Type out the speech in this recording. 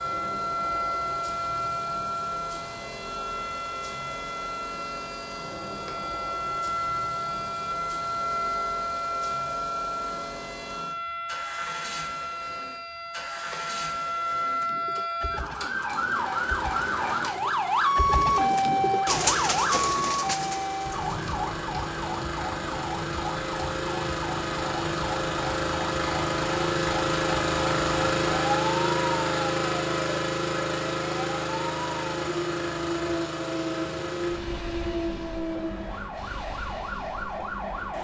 (no speech)